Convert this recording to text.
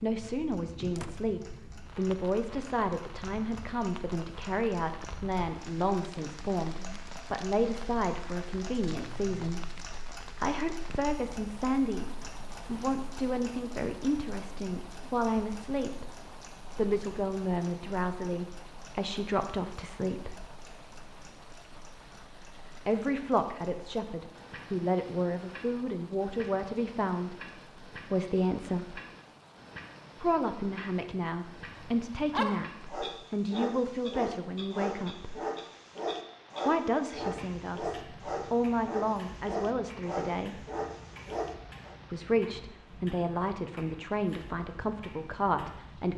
No sooner was June asleep than the boys decided the time had come for them to carry out a plan long since formed, but laid aside for a convenient season. I hope Fergus and Sandy won't do anything very interesting while I'm asleep, the little girl murmured drowsily as she dropped off to sleep. Every flock had its shepherd, who led it wherever food and water were to be found, was the answer. Crawl up in the hammock now, and take a nap, and you will feel better when you wake up. Why does she sing thus, all night long as well as through the day? It was reached, and they alighted from the train to find a comfortable cart and